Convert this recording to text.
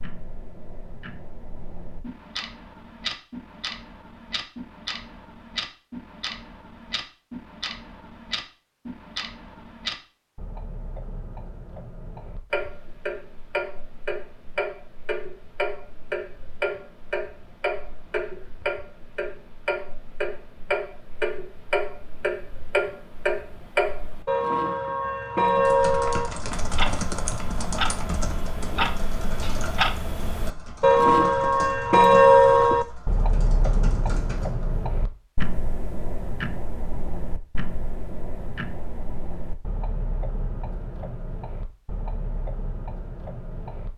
(no speech)